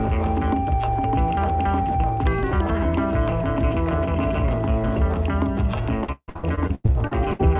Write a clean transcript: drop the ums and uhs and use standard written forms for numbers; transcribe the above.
(no speech)